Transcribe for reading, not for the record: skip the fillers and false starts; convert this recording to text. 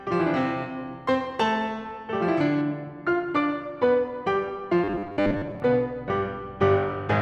(no speech)